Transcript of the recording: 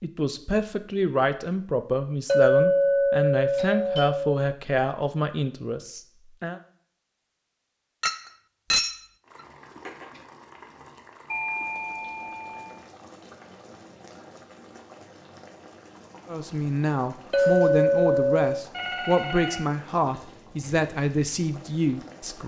It was perfectly right and proper, Miss Levin, and I thank her for her care of my interests. Me now, more than all the rest. What breaks my heart is that I deceived you.